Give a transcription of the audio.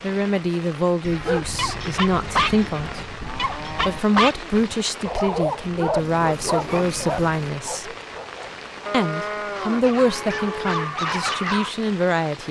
The remedy the vulgar use is not to think on't. But from what brutish stupidity can they derive so gross a blindness? And, from the worst that can come, the distribution and variety